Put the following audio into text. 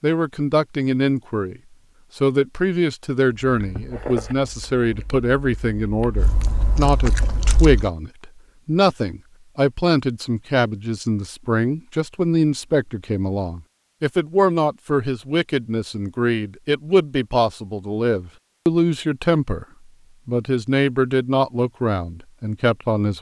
They were conducting an inquiry, so that previous to their journey it was necessary to put everything in order. Not a twig on it. Nothing. I planted some cabbages in the spring, just when the inspector came along. If it were not for his wickedness and greed, it would be possible to live. You lose your temper. But his neighbor did not look round, and kept on his